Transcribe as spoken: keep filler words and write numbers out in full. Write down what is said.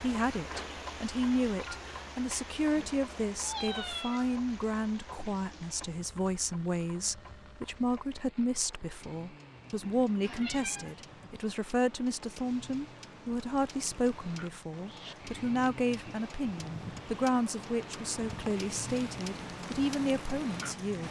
He had it, and he knew it, and the security of this gave a fine, grand quietness to his voice and ways, which Margaret had missed before. It was warmly contested. It was referred to Mister Thornton, who had hardly spoken before, but who now gave an opinion, the grounds of which were so clearly stated that even the opponents yielded